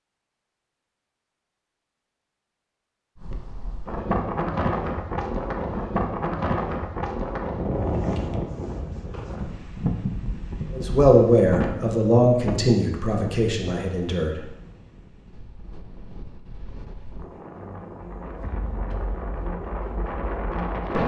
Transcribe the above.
I was well aware of the long-continued provocation I had endured.